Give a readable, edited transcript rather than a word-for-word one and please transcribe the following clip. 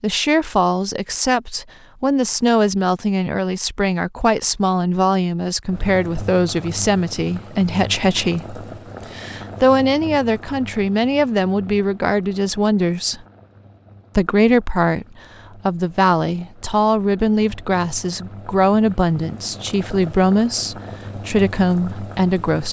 The sheer falls, except when the snow is melting in early spring, are quite small in volume as compared with those of Yosemite and Hetch Hetchy, though in any other country many of them would be regarded as wonders. The greater part of the valley, tall ribbon-leaved grasses grow in abundance, chiefly bromus, triticum, and agrostis.